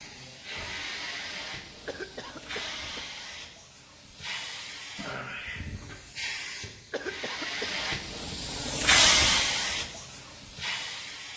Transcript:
(no speech)